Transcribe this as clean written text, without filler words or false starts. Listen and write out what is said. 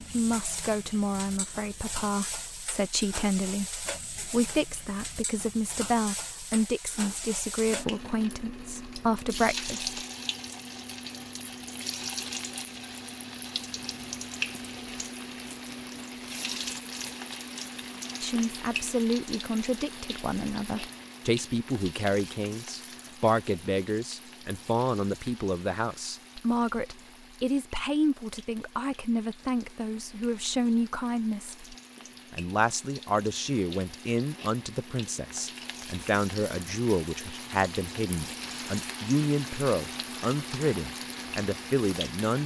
"You must go tomorrow, I'm afraid, Papa," said she tenderly. "We fixed that because of Mr. Bell and Dixon's disagreeable acquaintance after breakfast." Absolutely contradicted one another. Chase people who carry canes, bark at beggars, and fawn on the people of the house. "Margaret, it is painful to think I can never thank those who have shown you kindness." And lastly, Ardashir went in unto the princess, and found her a jewel which had been hidden, a union pearl, unthridden, and a filly that none